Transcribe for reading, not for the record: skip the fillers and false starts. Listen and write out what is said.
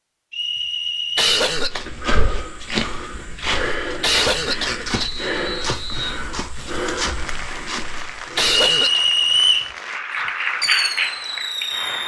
(no speech)